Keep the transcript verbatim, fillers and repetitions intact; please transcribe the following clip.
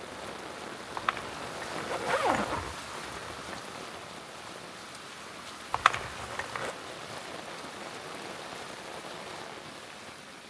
(no speech)